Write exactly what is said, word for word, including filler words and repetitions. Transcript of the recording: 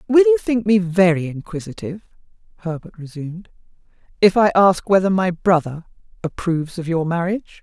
"Will you think me very inquisitive," Herbert resumed, "if I ask whether my brother approves of your marriage?"